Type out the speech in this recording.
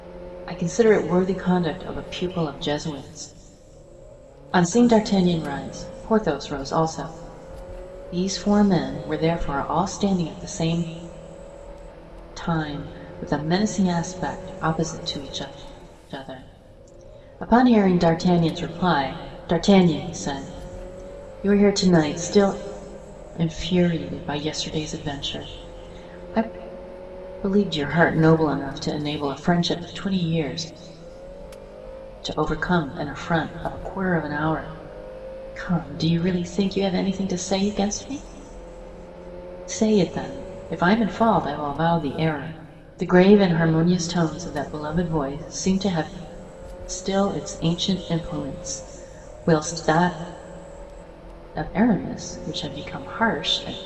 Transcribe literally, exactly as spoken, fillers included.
I consider it worthy conduct of a pupil of Jesuits." On seeing D'Artagnan rise, Porthos rose also. These four men were therefore all standing at the same time, with a menacing aspect, opposite to each other. Upon hearing D'Artagnan's reply, "D'Artagnan," he said, "you are here tonight, still infuriated by yesterday's adventure. I believed your heart noble enough to enable a friendship of twenty years to overcome an affront of a quarter of an hour. Come, do you really think you have anything to say against me? Say it then. If I am in fault, I will avow the error." The grave and harmonious tones of that beloved voice seemed to have still its ancient influence, whilst that of Aramis, which had become harsh and